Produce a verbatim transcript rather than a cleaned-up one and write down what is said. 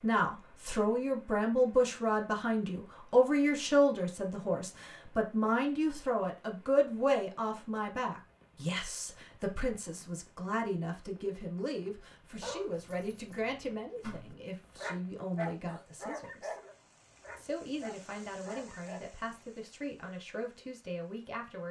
Now, throw your bramble bush rod behind you, over your shoulder, said the horse, but mind you throw it a good way off my back. Yes, the princess was glad enough to give him leave, for she was ready to grant him anything if she only got the scissors. So easy to find out a wedding party that passed through the street on a Shrove Tuesday a week afterward.